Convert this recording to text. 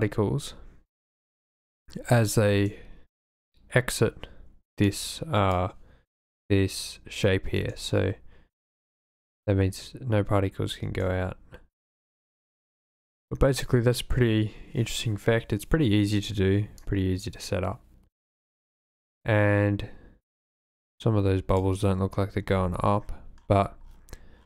radicals as they exit this this shape here. So that means no particles can go out. But basically that's a pretty interesting effect. It's pretty easy to do, pretty easy to set up. And some of those bubbles don't look like they're going up, but